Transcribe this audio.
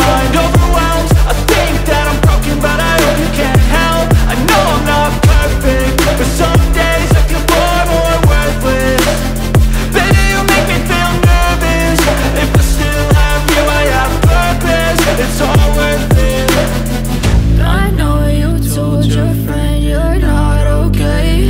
mind overwhelmed. I think that I'm broken, but I hope you can't help. I know I'm not perfect, but some days I feel far more worthless. Baby, you make me feel nervous. If I still have you, I have purpose. It's all worth it. I know you told your friend you're not okay.